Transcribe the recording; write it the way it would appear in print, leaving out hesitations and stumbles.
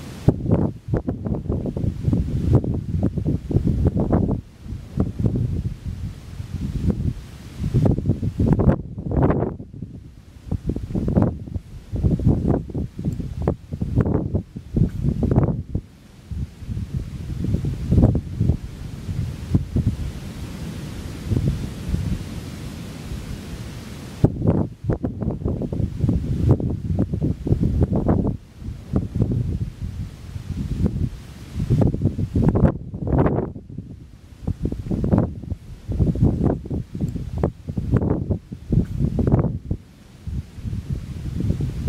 (no speech)